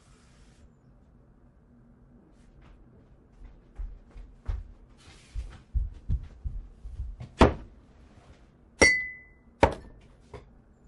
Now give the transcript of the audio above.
(no speech)